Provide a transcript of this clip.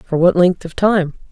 For what length of time?